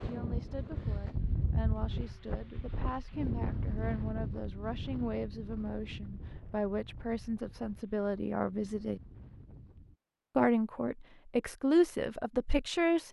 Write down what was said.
She only stood before it, and while she stood, the past came back to her in one of those rushing waves of emotion by which persons of sensibility are visited. Garden Court, exclusive of the pictures